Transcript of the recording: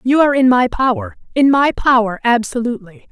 You are in my power. In my power, absolutely.